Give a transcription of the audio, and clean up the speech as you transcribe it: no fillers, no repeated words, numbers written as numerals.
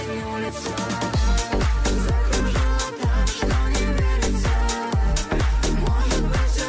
(no speech)